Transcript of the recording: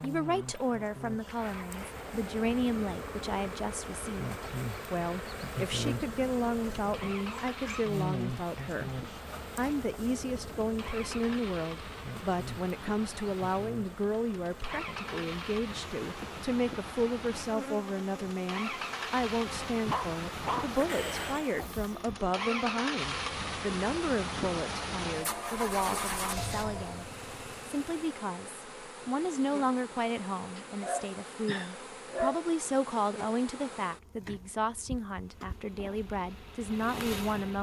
You were right to order from the Colormans the Geranium Lake, which I have just received. Well, if she could get along without me, I could get along without her. I'm the easiest going person in the world, but when it comes to allowing the girl you are practically engaged to make a fool of herself over another man, I won't stand for it. The bullets fired from above and behind. The number of bullets fired. For the walls of one's cell again. Simply because one is no longer quite at home in a state of freedom. Probably so called owing to the fact that the exhausting hunt after daily bread does not leave one a moment